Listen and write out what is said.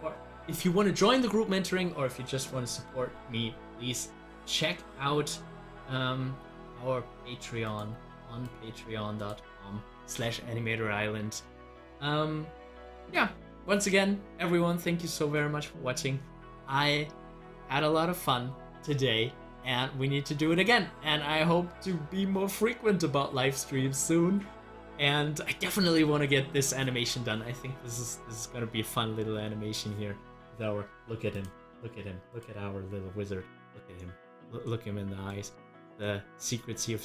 if you want to join the group mentoring, or if you just want to support me, please check out our Patreon on patreon.com/AnimatorIsland. Yeah, once again, everyone, thank you so very much for watching. I had a lot of fun today, and we need to do it again. And I hope to be more frequent about live streams soon. And I definitely want to get this animation done. I think this is gonna be a fun little animation here. With our look at him, look at our little wizard. Look at him, look him in the eyes. The Secret Sea of